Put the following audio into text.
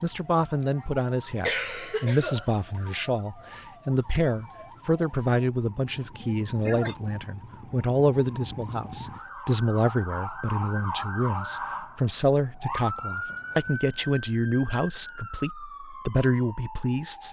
Mr. Boffin then put on his hat, and Mrs. Boffin her shawl, and the pair, further provided with a bunch of keys and a lighted lantern, went all over the dismal house, dismal everywhere but in their own 2 rooms, from cellar to cockloft. "I can get you into your new house complete, the better you will be pleased?"